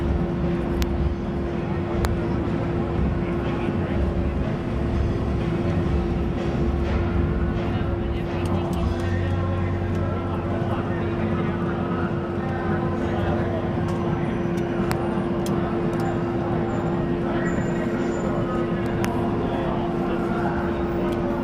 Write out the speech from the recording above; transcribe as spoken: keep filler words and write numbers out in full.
(no speech)